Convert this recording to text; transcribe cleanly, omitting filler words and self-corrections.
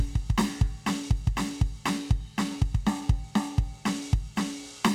(no speech)